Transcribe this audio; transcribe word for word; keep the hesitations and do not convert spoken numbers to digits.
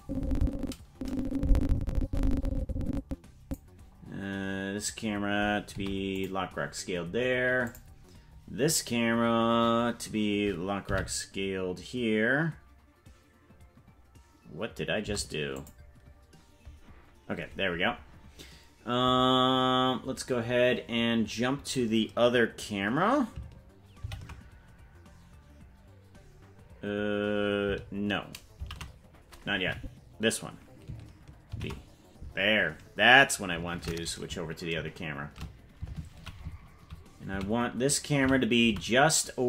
Uh, this camera to be Lock Rock scaled there. This camera to be Lock Rock scaled here. What did I just do? Okay, there we go. Um, let's go ahead and jump to the other camera. Uh, no. Not yet. This one. B. There. That's when I want to switch over to the other camera. And I want this camera to be just over